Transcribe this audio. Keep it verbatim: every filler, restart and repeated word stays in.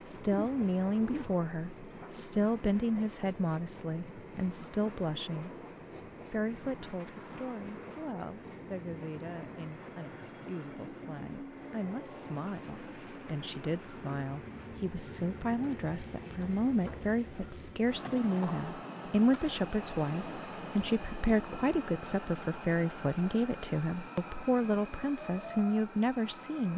Still kneeling before her, still bending his head modestly, and still blushing, Fairyfoot told his story. "Well," said Gauzita, in unexcusable slang, "I must smile." And she did smile. He was so finely dressed that for a moment Fairyfoot scarcely knew him. In went the shepherd's wife, and she prepared quite a good supper for Fairyfoot and gave it to him. "Oh, poor little Princess, whom you have never seen!"